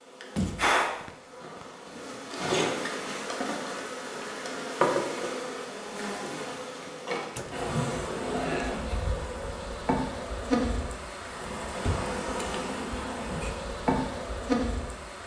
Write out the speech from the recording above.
(no speech)